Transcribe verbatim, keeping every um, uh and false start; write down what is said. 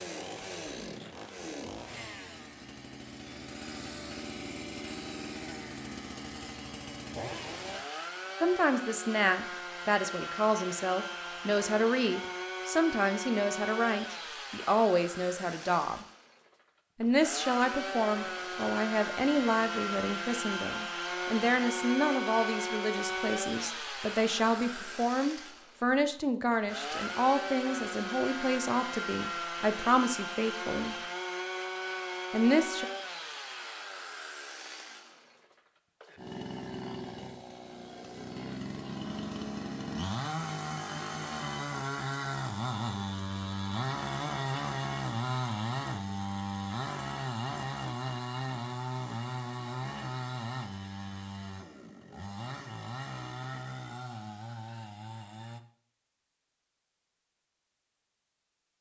Sometimes the Snap, that is what he calls himself, knows how to read. Sometimes he knows how to write. He always knows how to daub. And this shall I perform while I have any livelihood in Christendom, and there miss none of all these religious places, but they shall be performed, furnished and garnished, and all things as an holy place ought to be, I promise you faithfully. And this shall